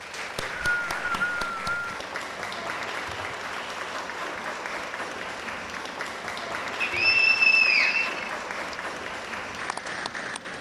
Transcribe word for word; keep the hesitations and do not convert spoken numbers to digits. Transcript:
(no speech)